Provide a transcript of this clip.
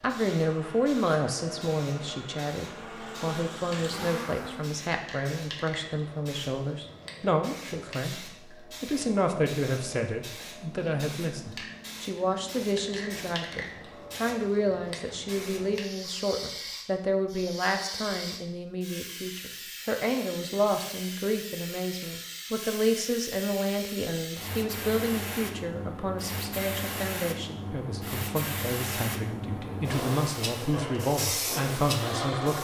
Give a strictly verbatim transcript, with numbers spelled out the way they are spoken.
"I've ridden over forty miles since morning," she chatted, while he flung the snowflakes from his hat brim and brushed them from his shoulders. "No," she exclaimed. "It is enough that you have said it, and that I have listened." She washed the dishes and dried them, trying to realize that she would be leaving this shortly, that there would be a last time in the immediate future. Her anger was lost in grief and amazement. With the leases and the land he owned, he was building a future upon a substantial foundation. I was confronted by the scientific duty into the muzzle of whose revolver I found myself looking.